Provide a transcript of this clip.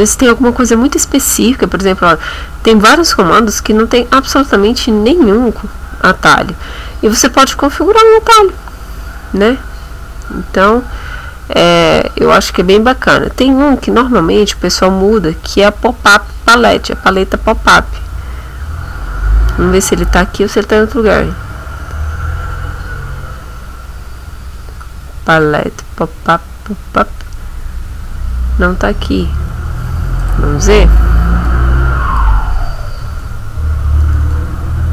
Se tem alguma coisa muito específica, por exemplo, ó, tem vários comandos que não tem absolutamente nenhum atalho. E você pode configurar um atalho, né? Então, eu acho que é bem bacana. Tem um que normalmente o pessoal muda, que é a pop-up palette, a paleta pop-up. Vamos ver se ele tá aqui ou se ele tá em outro lugar. Palette pop-up, pop-up. Não tá aqui. Vamos ver.